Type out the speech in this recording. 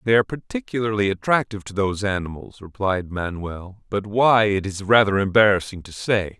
"They are particularly attractive to those animals," replied Manuel, "but why, it is rather embarrassing to say."